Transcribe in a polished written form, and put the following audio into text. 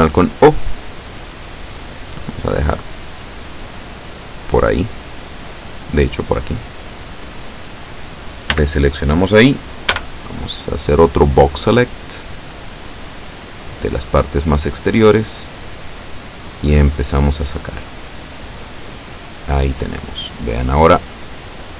con O. Vamos a dejar por ahí, de hecho por aquí. Deseleccionamos ahí. Vamos a hacer otro box select de las partes más exteriores y empezamos a sacar. Ahí tenemos, vean ahora